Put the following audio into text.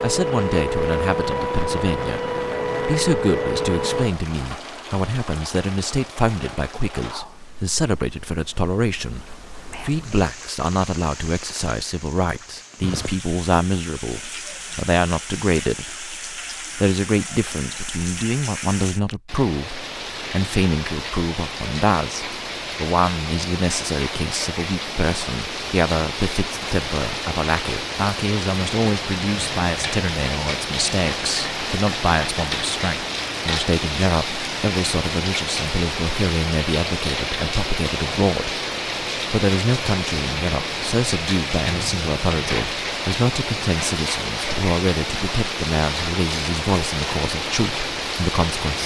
I said one day to an inhabitant of Pennsylvania, "Be so good as to explain to me how it happens that an estate founded by Quakers is celebrated for its toleration. Freed blacks are not allowed to exercise civil rights. These peoples are miserable, but they are not degraded. There is a great difference between doing what one does not approve and feigning to approve what one does. The one is the necessary case of a weak person, the other befits the temper of a lackey. Lackey is almost always produced by its tyranny or its mistakes, but not by its want of strength. In the state of Europe, every sort of religious and political theory may be advocated and propagated abroad, but there is no country in Europe so subdued by any single authority as not to contain citizens who are ready to protect the man who raises his voice in the cause of truth, and the consequences